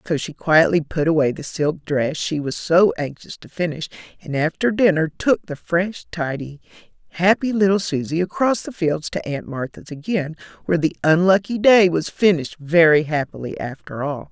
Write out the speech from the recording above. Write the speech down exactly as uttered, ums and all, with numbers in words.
So she quietly put away the silk dress she was so anxious to finish, and after dinner took the fresh, tidy, happy little Susie across the fields to Aunt Martha's again, where the unlucky day was finished very happily after all.